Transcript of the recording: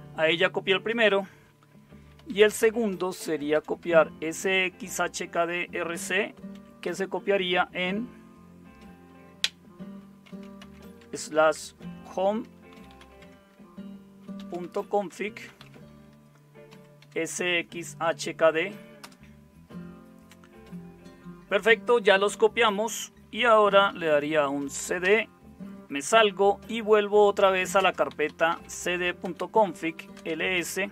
Ahí ya copié el primero. Y el segundo sería copiar ese XHKDRC que se copiaría en /home.config SXHKD. Perfecto, ya los copiamos y ahora le daría un cd, me salgo y vuelvo otra vez a la carpeta cd.config ls